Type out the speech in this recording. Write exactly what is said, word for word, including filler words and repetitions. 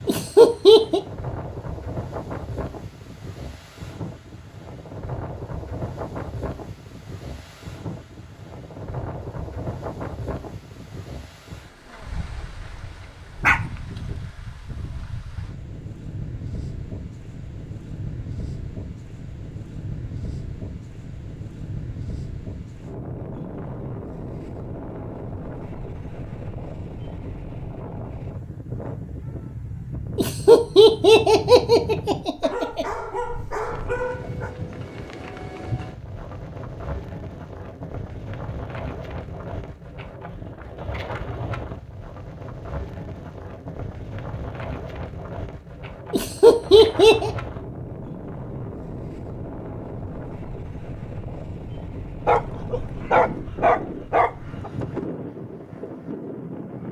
(no speech)